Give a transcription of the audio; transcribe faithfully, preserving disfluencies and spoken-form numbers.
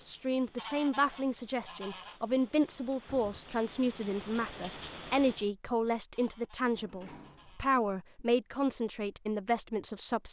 streamed the same baffling suggestion of invincible force transmuted into matter, energy coalesced into the tangible, power made concentrate in the vestments of substance.